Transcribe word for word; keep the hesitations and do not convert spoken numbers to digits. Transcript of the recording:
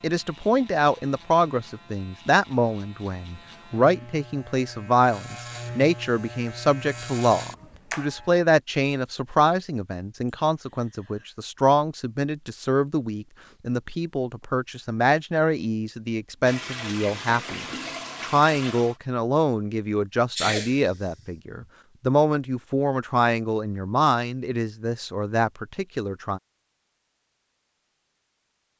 It is to point out in the progress of things that moment when, right taking place of violence, nature became subject to law, to display that chain of surprising events in consequence of which the strong submitted to serve the weak, and the people to purchase imaginary ease at the expense of real happiness. Triangle can alone give you a just idea of that figure. The moment you form a triangle in your mind, it is this or that particular triangle.